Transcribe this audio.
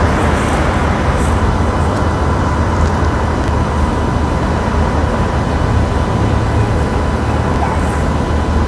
(no speech)